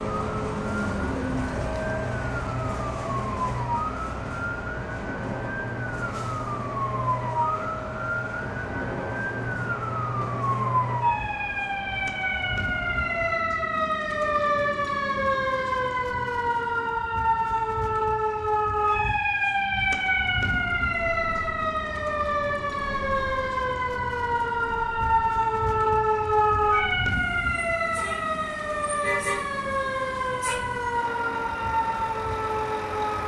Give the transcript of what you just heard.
(no speech)